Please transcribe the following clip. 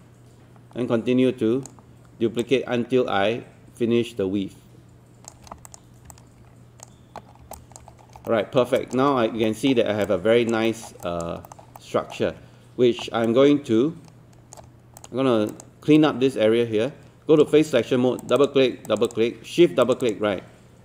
and continue to duplicate until I finish the weave. Alright, perfect. Now you can see that I have a very nice structure, which I'm going to clean up this area here. Go to face selection mode, double click, shift double click right.